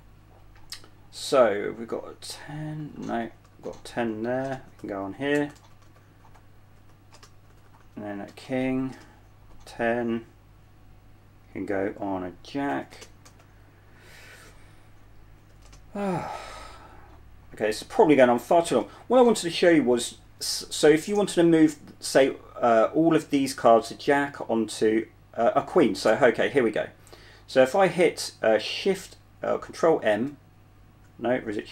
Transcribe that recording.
So we've got a 10, no, we've got 10 there, we can go on here. And then a king, 10, can go on a jack. Okay, it's probably going on far too long. What I wanted to show you was, so if you wanted to move, say, all of these cards, a jack onto a queen. So, okay, here we go. So if I hit Shift, Control M, no, or is it